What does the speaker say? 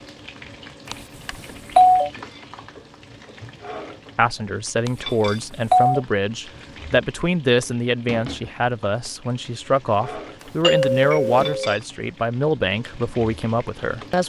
Passengers setting towards and from the bridge, that between this and the advance she had of us when she struck off, we were in the narrow waterside street by Millbank before we came up with her. As